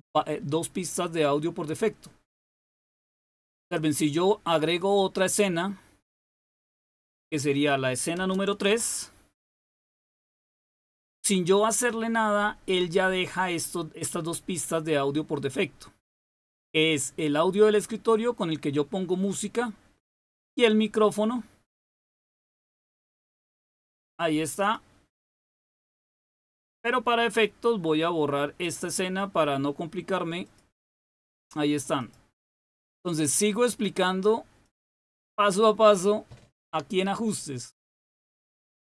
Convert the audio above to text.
2 pistas de audio por defecto. Observen, si yo agrego otra escena, que sería la escena número 3, sin yo hacerle nada, él ya deja estas 2 pistas de audio por defecto. Es el audio del escritorio con el que yo pongo música y el micrófono. Ahí está. Pero para efectos voy a borrar esta escena para no complicarme. Ahí están. Entonces sigo explicando paso a paso aquí en ajustes.